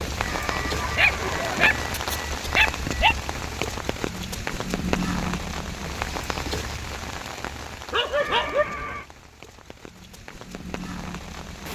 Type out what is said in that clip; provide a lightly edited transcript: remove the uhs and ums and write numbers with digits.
(no speech)